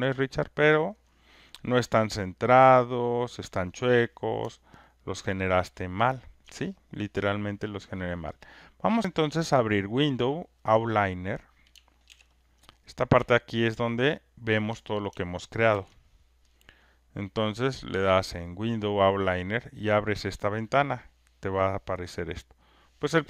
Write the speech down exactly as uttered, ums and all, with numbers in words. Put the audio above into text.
Richard, pero no están centrados, están chuecos, los generaste mal, ¿sí? Literalmente los generé mal. Vamos entonces a abrir Window, Outliner. Esta parte de aquí es donde vemos todo lo que hemos creado. Entonces le das en Window, Outliner y abres esta ventana. Te va a aparecer esto. Pues el